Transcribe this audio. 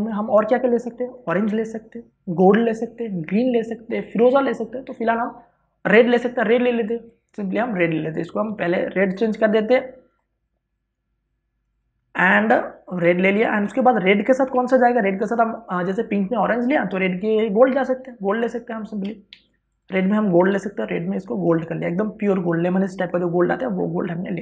में हम और क्या क्या ले सकते हैं, ऑरेंज ले सकते हैं, गोल्ड ले सकते हैं, ग्रीन ले सकते हैं, फिरोजा ले सकते हैं। तो फिलहाल हम रेड ले सकते हैं, रेड ले लेते हैं, सिंपली हम रेड ले लेते हैं। इसको हम पहले रेड चेंज कर देते हैं एंड रेड ले लिया। एंड उसके बाद रेड के साथ कौन सा जाएगा, रेड के साथ हम जैसे पिंक में ऑरेंज लिया तो रेड के गोल्ड जा सकते हैं, गोल्ड ले सकते हैं हम सिंपली। रेड में हम गोल्ड ले सकते हैं, रेड में इसको गोल्ड कर लिया, एकदम प्योर गोल्ड, लेमन इस टाइप का जो गोल्ड आता है वो गोल्ड हमने ले